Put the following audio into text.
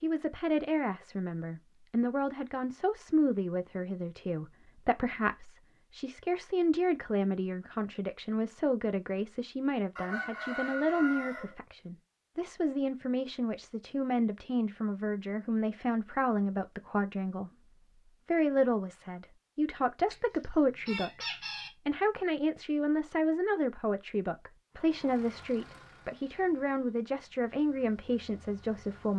He was a petted heiress, remember, and the world had gone so smoothly with her hitherto, that perhaps she scarcely endured calamity or contradiction with so good a grace as she might have done had she been a little nearer perfection. This was the information which the two men obtained from a verger whom they found prowling about the quadrangle. Very little was said. You talk just like a poetry book. And how can I answer you unless I was another poetry book? Relation of the street. But he turned round with a gesture of angry impatience as Joseph Foulon